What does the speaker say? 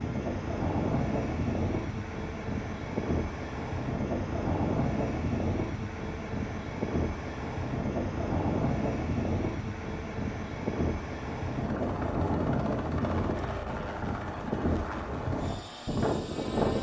(no speech)